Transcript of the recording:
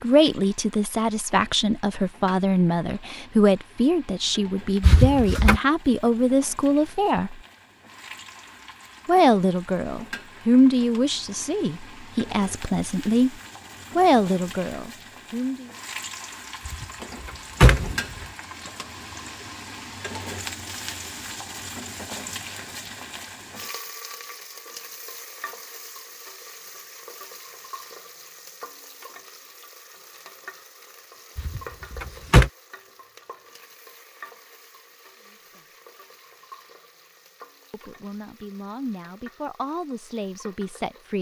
greatly to the satisfaction of her father and mother, who had feared that she would be very unhappy over this school affair. "Well, little girl, whom do you wish to see?" he asked pleasantly. "Well, little girl, whom do you..." It will not be long now before all the slaves will be set free.